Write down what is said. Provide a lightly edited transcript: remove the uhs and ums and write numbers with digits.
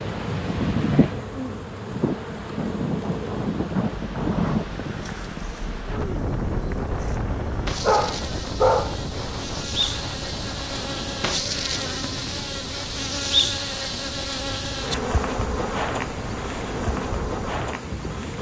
(no speech)